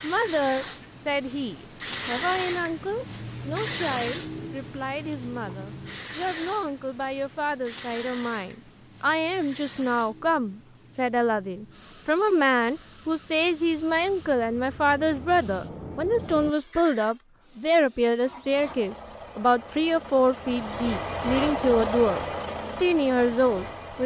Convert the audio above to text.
Mother, said he. Have I an uncle? No, child, replied his mother. You have no uncle by your father's side or mine. I am just now come, said Aladdin, from a man who says he is my uncle and my father's brother. When the stone was pulled up, there appeared a staircase about 3 or 4 feet deep, leading to a dwarf, 15 years old,